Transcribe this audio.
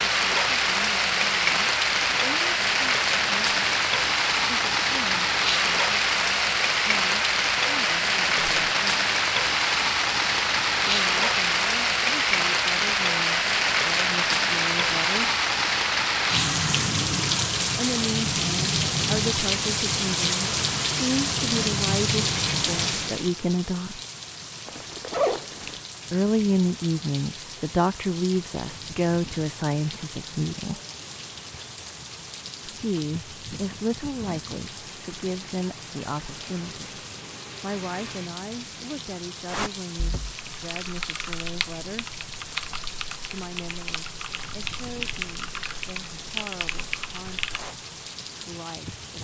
In the meantime, our departure to England seems to be the wisest course that we can adopt. Early in the evening, the doctor leaves us to go to a scientific meeting. He is little likely to give them the opportunity. My wife and I looked at each other when we read Mrs. Boulez's letter. To my memory, it shows me the horrible contrast to life that